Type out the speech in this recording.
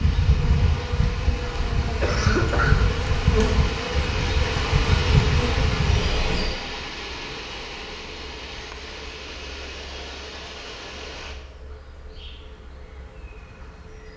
(no speech)